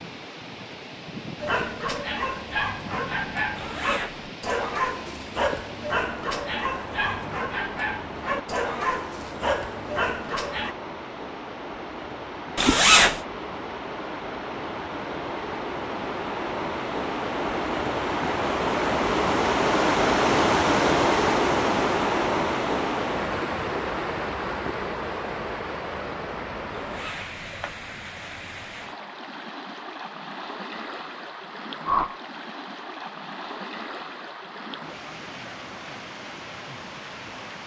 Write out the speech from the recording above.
(no speech)